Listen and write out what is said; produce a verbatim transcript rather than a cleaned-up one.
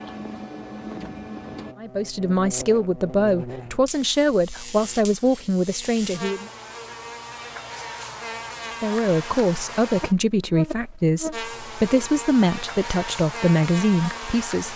I boasted of my skill with the bow. 'Twas in Sherwood, whilst I was walking with a stranger who... There were, of course, other contributory factors, but this was the match that touched off the magazine pieces.